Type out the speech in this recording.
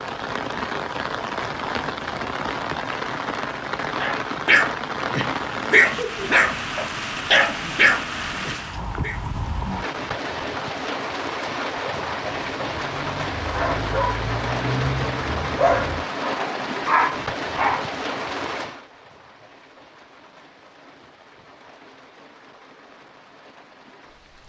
(no speech)